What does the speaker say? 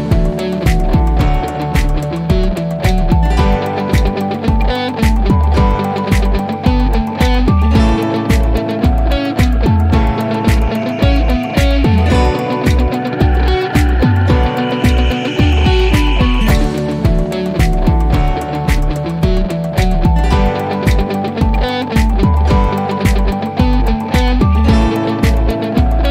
(no speech)